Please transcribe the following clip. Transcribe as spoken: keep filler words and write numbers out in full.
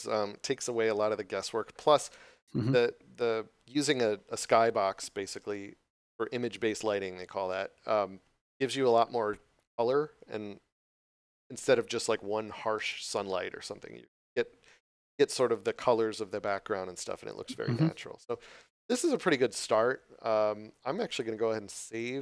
um, takes away a lot of the guesswork. Plus, mm-hmm. the the using a, a skybox basically for image-based lighting, they call that, um, gives you a lot more color, and instead of just like one harsh sunlight or something, you get get sort of the colors of the background and stuff, and it looks very mm-hmm. natural. So this is a pretty good start. Um, I'm actually going to go ahead and save